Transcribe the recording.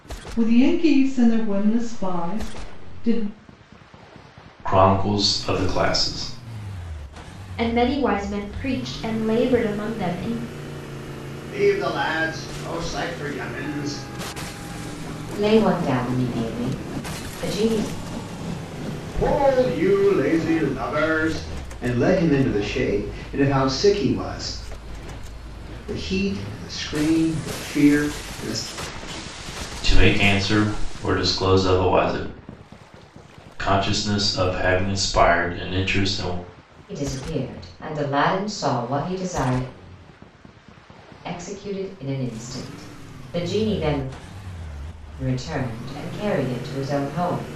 With the Yankees and their women as spies, did Chronicles of the Classes. And many wise men preached and labored among them. Leave the lads, no sight for young'uns. Lay one down immediately. A genius. All you lazy lovers. And led him into the shade, and of how sick he was. The heat, and the scream, the fear, and the... To make answer or disclose otherwise a consciousness of having inspired an interest in... He disappeared, and Aladdin saw what he desired, executed in an instant. The genie then returned and carried him to his own home.